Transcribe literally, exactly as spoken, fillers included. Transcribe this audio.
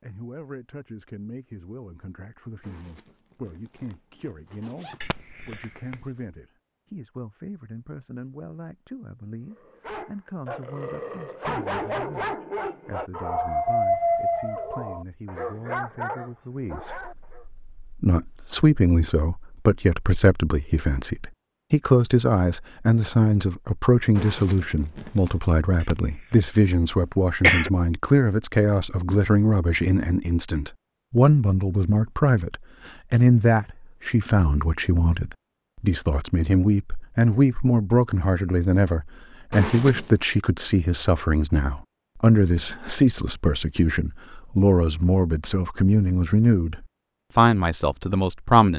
and whoever it touches can make his will and contract for the funeral. Well, you can't cure it, you know, but you can prevent it. He is well favored in person and well liked too, I believe, and comes of one of the first families of the village. As the days went by, it seemed plain that he was growing in favor with Louise. Not sweepingly so, but yet perceptibly, he fancied. He closed his eyes, and the signs of approaching dissolution multiplied rapidly. This vision swept Washington's mind clear of its chaos of glittering rubbish in an instant. One bundle was marked private, and in that she found what she wanted. These thoughts made him weep, and weep more broken-heartedly than ever, and he wished that she could see his sufferings now. Under this ceaseless persecution, Laura's morbid self-communing was renewed. Find myself to the most prominent